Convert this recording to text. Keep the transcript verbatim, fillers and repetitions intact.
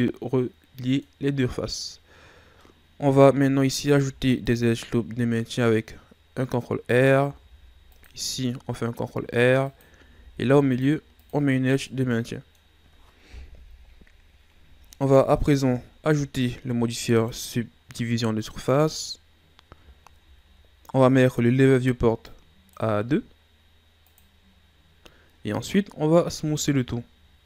relier les deux faces. On va maintenant ici ajouter des edge loops de maintien avec un contrôle R. Ici, on fait un contrôle R. Et là, au milieu, on met une edge de maintien. On va à présent ajouter le modifier subdivision de surface. On va mettre le level viewport à deux. Et ensuite, on va smoother le tout.